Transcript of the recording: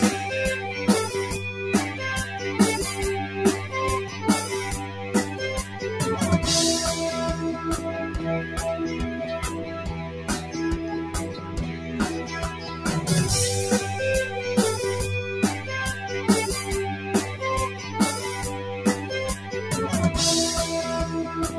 (no speech)